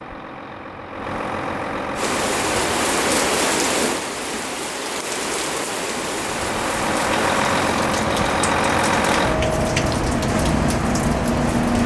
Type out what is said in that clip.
(no speech)